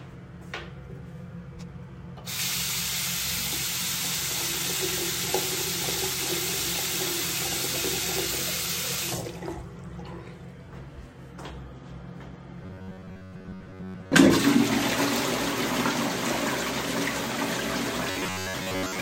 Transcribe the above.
(no speech)